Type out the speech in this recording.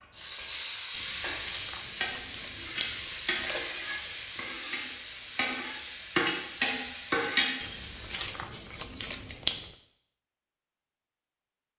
(no speech)